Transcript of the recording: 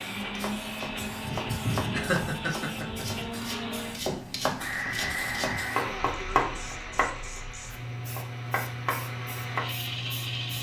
(no speech)